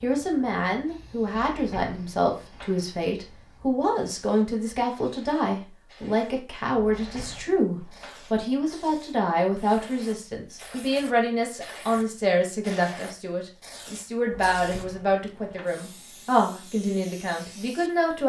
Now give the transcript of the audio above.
Here was a man who had resigned himself to his fate, who was going to the scaffold to die. Like a coward, it is true, but he was about to die without resistance. Be in readiness on the stairs to conduct our steward. The steward bowed and was about to quit the room. "Ah," continued the Count, "be good enough to